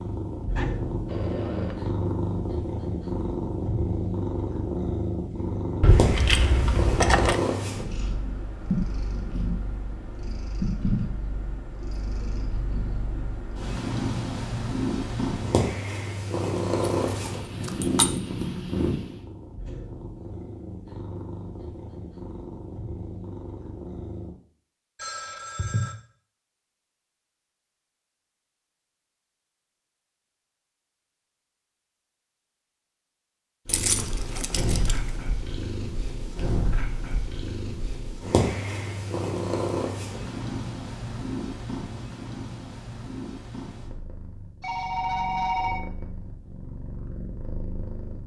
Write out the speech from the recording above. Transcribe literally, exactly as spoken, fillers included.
(no speech)